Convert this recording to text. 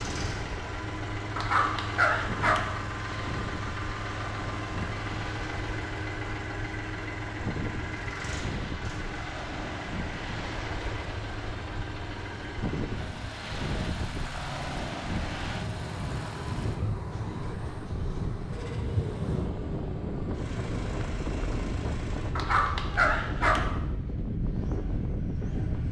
(no speech)